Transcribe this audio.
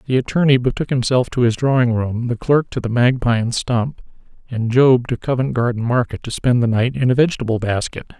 The attorney betook himself to his drawing-room, the clerk to the Magpie and Stump, and Job to Covent Garden Market to spend the night in a vegetable basket.